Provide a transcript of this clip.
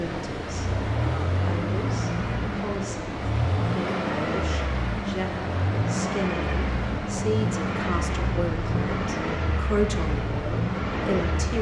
Seeds of castor oil plant, croton oil, the material